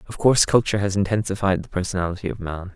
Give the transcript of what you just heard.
Of course, culture has intensified the personality of man.